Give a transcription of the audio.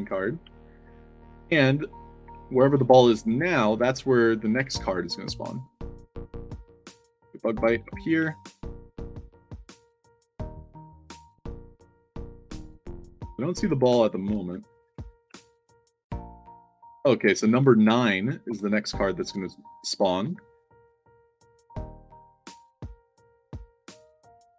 card. And wherever the ball is now, that's where the next card is going to spawn. Bug Bite up here. I don't see the ball at the moment. Okay, so number 9 is the next card that's going to spawn.